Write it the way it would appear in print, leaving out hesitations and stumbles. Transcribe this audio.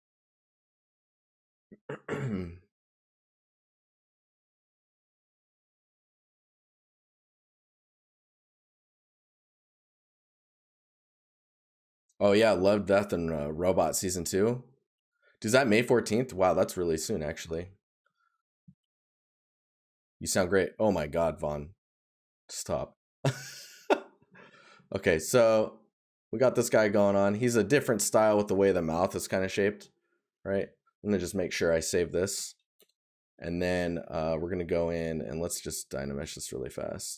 Oh yeah, Love, Death, and Robot season 2. Is that May 14th? Wow, that's really soon, actually. You sound great. Oh my God, Vaughn. Stop. Okay, so we got this guy going on. He's a different style with the way the mouth is kind of shaped, right? I'm gonna just make sure I save this. And then we're gonna go in and let's just Dynamesh this really fast.